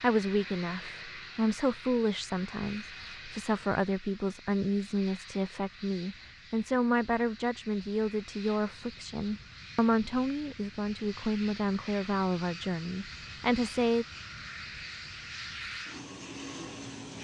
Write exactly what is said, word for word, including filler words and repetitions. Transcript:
I was weak enough, and I'm so foolish sometimes, to suffer other people's uneasiness to affect me, and so my better judgment yielded to your affliction. Montoni is going to acquaint Madame Clairval of our journey, and to say